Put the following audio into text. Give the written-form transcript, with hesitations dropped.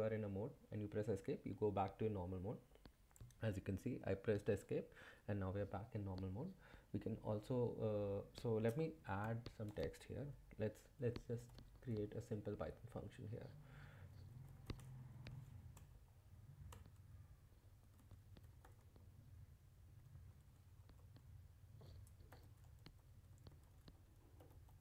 you are in a mode and you press escape, you go back to normal mode. As you can see, I pressed escape and now we are back in normal mode. We can also so let me add some text here. Let's just create a simple Python function here.